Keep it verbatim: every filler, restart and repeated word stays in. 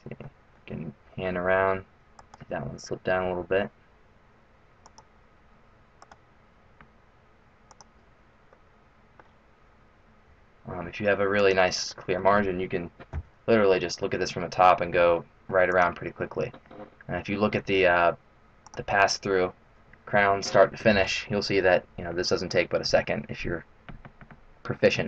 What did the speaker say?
See, I can pan around. See that one slip down a little bit. Um, if you have a really nice clear margin, you can literally just look at this from the top and go right around pretty quickly. And if you look at the uh, the pass-through crown start to finish, you'll see that you know this doesn't take but a second if you're proficient